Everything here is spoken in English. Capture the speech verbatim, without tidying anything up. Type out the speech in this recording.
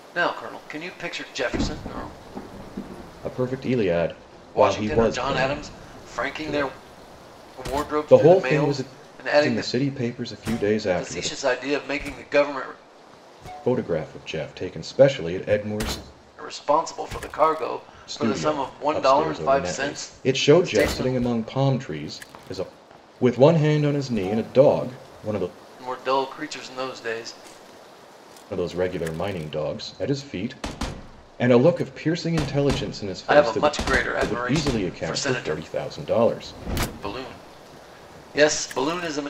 Now, Colonel, can you picture Jefferson or a perfect Iliad? Washington or John Adams franking their wardrobe the whole the thing was and adding in the, the city papers a few days after. The facetious idea of making the government photograph of Jeff taken specially at Edmore's responsible for the cargo for the sum of one dollar and five cents. It showed Jeff sitting among palm trees, as a, with one hand on his knee, and a dog, one of the more dull creatures in those days, one of those regular mining dogs, at his feet, and a look of piercing intelligence in his face I have a much greater admiration that would easily account for thirty thousand dollars. Balloon. Yes, Balloon is a